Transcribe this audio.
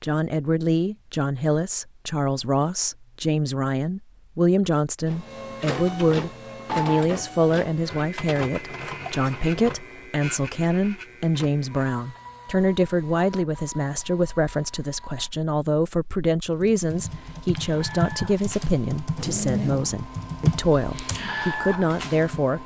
John Edward Lee, John Hillis, Charles Ross, James Ryan, William Johnston, Edward Wood, Cornelius Fuller and his wife Harriet, John Pinkett, Ansel Cannon, and James Brown. Turner differed widely with his master with reference to this question, although for prudential reasons he chose not to give his opinion to said Mosen. Toil. He could not, therefore,